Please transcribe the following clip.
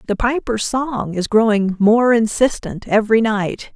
The piper's song is growing more insistent every night.